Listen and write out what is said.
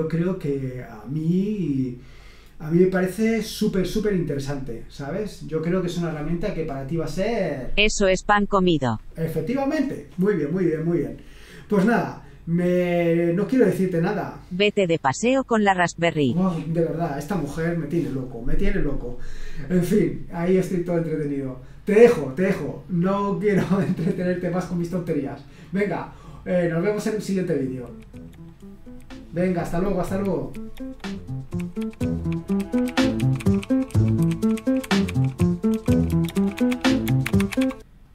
Yo creo que a mí me parece súper interesante, ¿sabes? Yo creo que es una herramienta que para ti va a ser... Eso es pan comido. Efectivamente. Muy bien. Pues nada, no quiero decirte nada. Vete de paseo con la Raspberry. Oh, de verdad, esta mujer me tiene loco. En fin, ahí estoy todo entretenido. Te dejo. No quiero entretenerte más con mis tonterías. Venga, nos vemos en el siguiente vídeo. Venga, hasta luego.